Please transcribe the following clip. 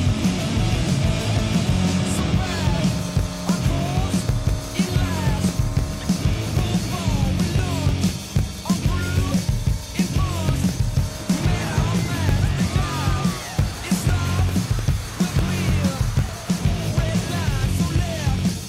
(no speech)